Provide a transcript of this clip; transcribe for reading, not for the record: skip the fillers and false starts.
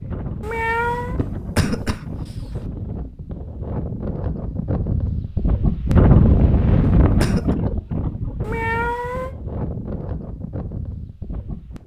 (no speech)